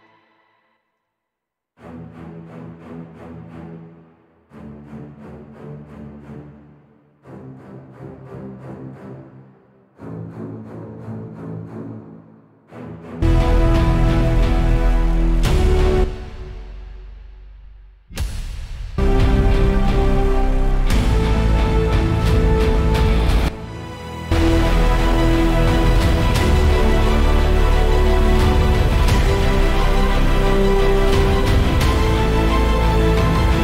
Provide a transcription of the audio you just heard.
(no speech)